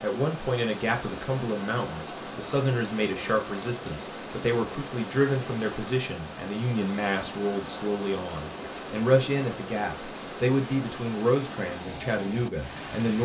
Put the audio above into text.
At one point in a gap of the Cumberland Mountains, the Southerners made a sharp resistance, but they were quickly driven from their position, and the Union mass rolled slowly on. And rush in at the gap. They would be between Rosecrans and Chattanooga, and the